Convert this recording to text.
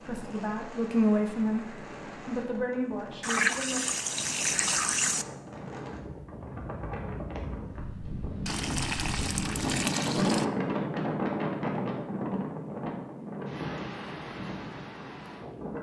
Pressed to the back, looking away from him. But the burning blush.